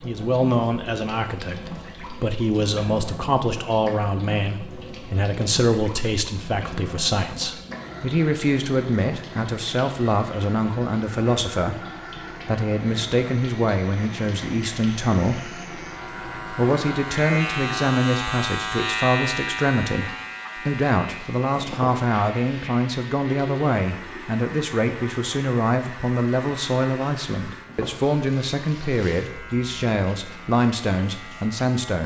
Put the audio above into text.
He is well known as an architect, but he was a most accomplished all-round man and had a considerable taste and faculty for science. Did he refuse to admit, out of self-love as an uncle and a philosopher, that he had mistaken his way when he chose the Eastern Tunnel? Or was he determined to examine this passage to its farthest extremity? No doubt, for the last half-hour the inclines have gone the other way, and at this rate we shall soon arrive upon the level soil of Iceland. It's formed in the second period, these shales, limestones, and sandstones.